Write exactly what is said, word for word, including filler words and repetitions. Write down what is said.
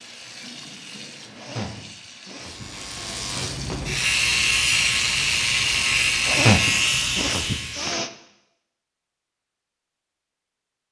(no speech)